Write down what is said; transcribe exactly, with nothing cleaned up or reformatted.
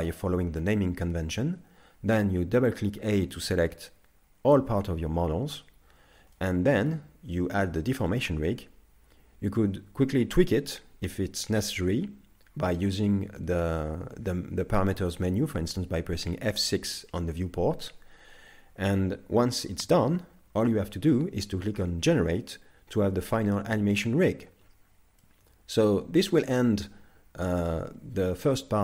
following the naming convention. Then you double-click A to select all part of your models, and then you add the deformation rig. You could quickly tweak it if it's necessary by using the, the, the parameters menu, for instance, by pressing F six on the viewport. And once it's done, all you have to do is to click on Generate to have the final animation rig. So this will end uh, the first part